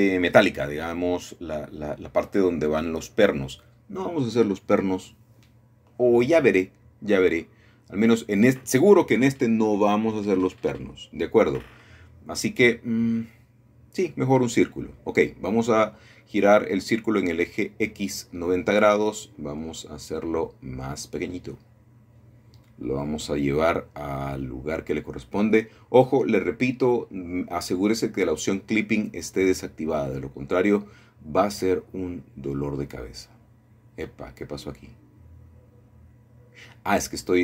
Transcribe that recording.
metálica, digamos, la parte donde van los pernos. No vamos a hacer los pernos, o ya veré, al menos seguro que en este no vamos a hacer los pernos, ¿de acuerdo? Así que, sí, mejor un círculo. Ok, vamos a girar el círculo en el eje X 90 grados, vamos a hacerlo más pequeñito. Lo vamos a llevar al lugar que le corresponde. Ojo, le repito, asegúrese que la opción clipping esté desactivada. De lo contrario, va a ser un dolor de cabeza. Epa, ¿qué pasó aquí? Ah, es que estoy